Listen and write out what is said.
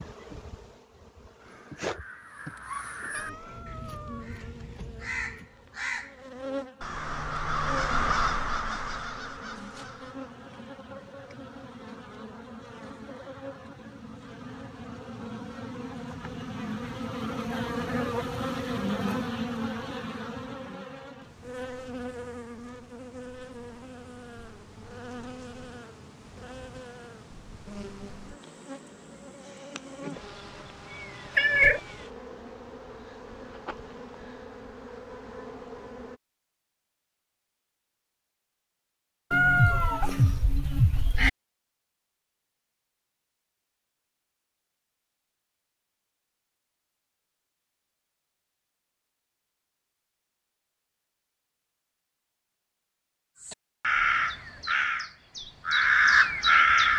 (no speech)